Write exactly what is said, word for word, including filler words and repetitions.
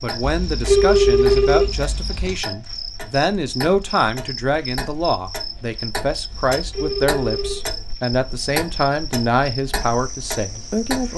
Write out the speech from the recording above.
But when the discussion is about justification, then is no time to drag in the law. They confess Christ with their lips, and at the same time deny his power to save.